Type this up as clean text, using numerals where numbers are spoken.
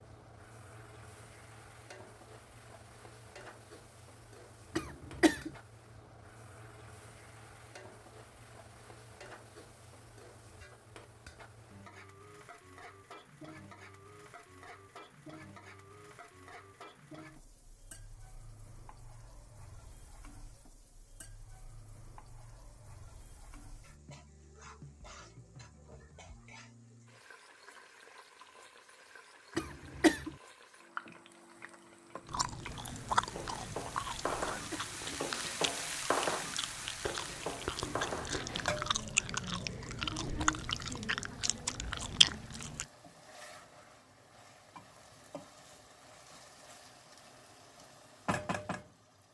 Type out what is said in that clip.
(no speech)